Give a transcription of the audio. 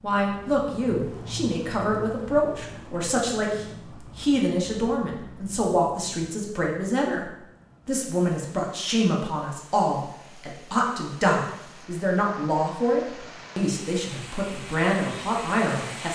Why, look you, she may cover it with a brooch, or such like heathenish adornment, and so walk the streets as brave as ever. This woman has brought shame upon us all, and ought to die. Is there not law for it? At least they should have put the brand of a hot iron on